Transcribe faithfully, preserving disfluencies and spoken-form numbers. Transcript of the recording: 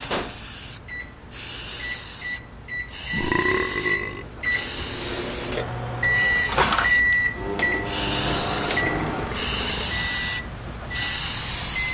(no speech)